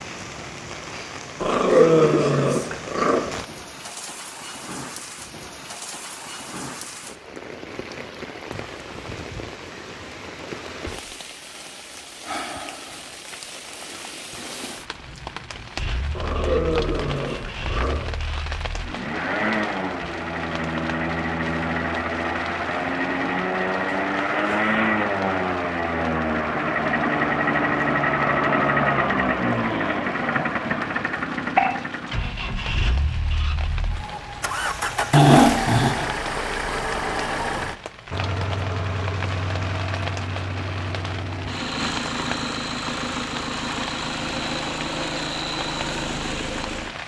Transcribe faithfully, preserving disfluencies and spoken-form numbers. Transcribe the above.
(no speech)